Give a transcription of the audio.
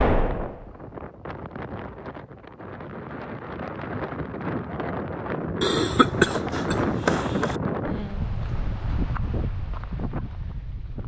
(no speech)